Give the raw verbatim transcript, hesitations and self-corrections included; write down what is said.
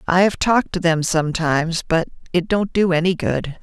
I have talked to them sometimes, but it don't do any good.